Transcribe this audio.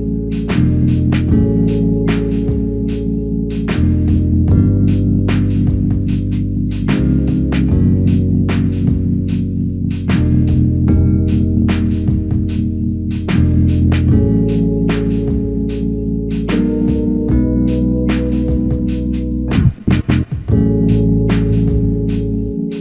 (no speech)